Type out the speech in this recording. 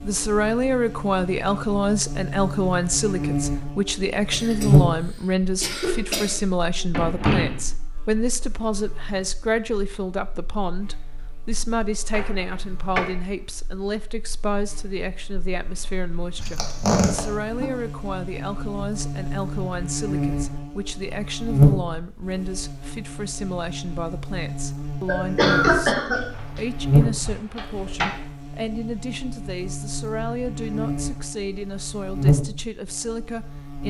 The cerealia require the alkalis and alkaline silicates, which the action of the lime renders fit for assimilation by the plants. When this deposit has gradually filled up the pond, this mud is taken out and piled in heaps and left exposed to the action of the atmosphere and moisture. The cerealia require the alkalis and alkaline silicates, which the action of the lime renders fit for assimilation by the plants. Line earths, each in a certain proportion, and in addition to these, the cerealia do not succeed in a soil destitute of silica